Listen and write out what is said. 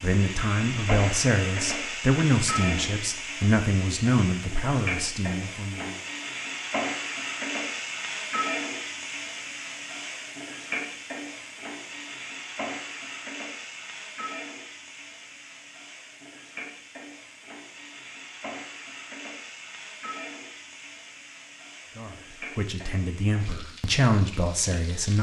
In the time of Belisarius, there were no steamships, and nothing was known of the power of steam from the guard which attended the emperor, challenged Belisarius